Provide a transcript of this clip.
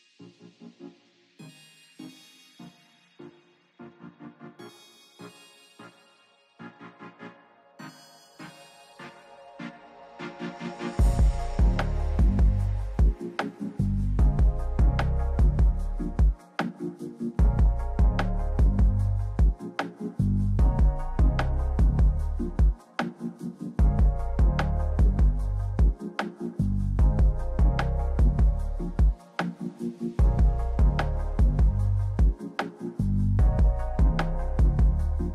(no speech)